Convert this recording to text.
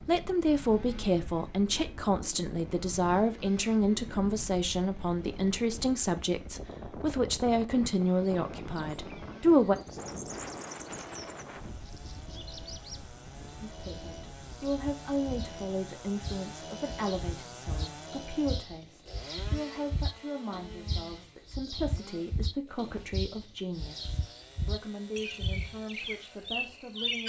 Let them therefore be careful and check constantly the desire of entering into conversation upon the interesting subjects with which they are continually occupied. Do away perfect. You will have only to follow the influence of an elevated soul, a pure taste. You will have but to remind yourselves that simplicity is the coquetry of genius. Recommendation in terms which the best of living